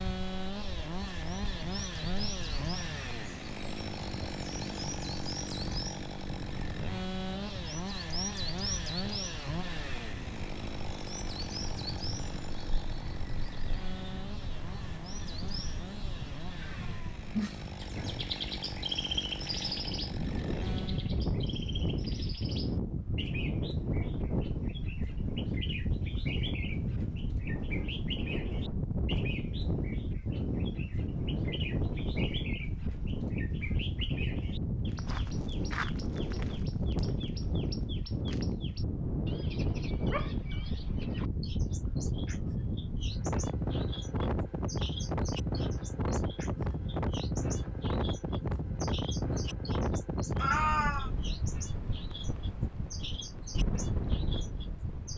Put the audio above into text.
(no speech)